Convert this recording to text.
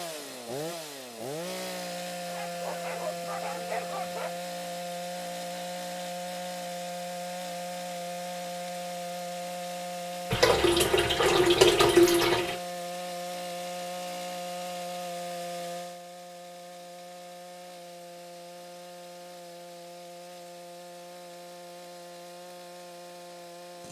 (no speech)